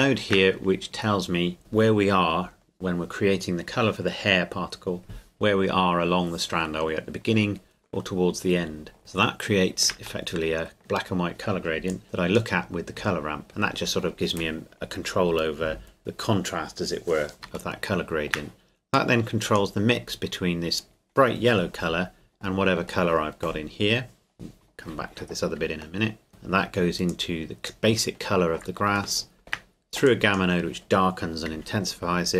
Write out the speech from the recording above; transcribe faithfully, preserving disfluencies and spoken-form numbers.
node here which tells me where we are when we're creating the color for the hair particle, where we are along the strand. Are we at the beginning or towards the end? So that creates effectively a black and white color gradient that I look at with the color ramp, and that just sort of gives me a, a control over the contrast, as it were, of that color gradient. That then controls the mix between this bright yellow color and whatever color I've got in here. I'll come back to this other bit in a minute. And that goes into the basic color of the grass through a gamma node which darkens and intensifies it.